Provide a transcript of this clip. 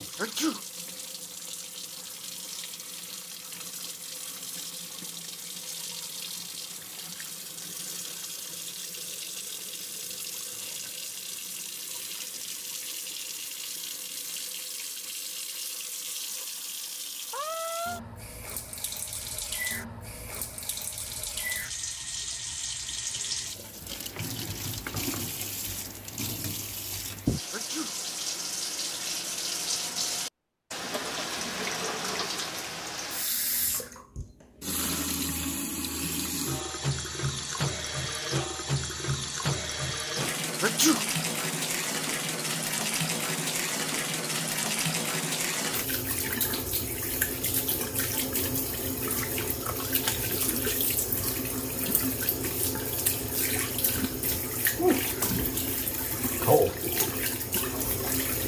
Cold.